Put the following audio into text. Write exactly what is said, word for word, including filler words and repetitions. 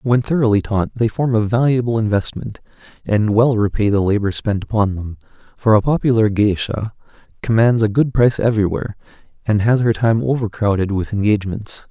When thoroughly taught, they form a valuable investment, and well repay the labor spent upon them, for a popular geisha commands a good price everywhere, and has her time overcrowded with engagements.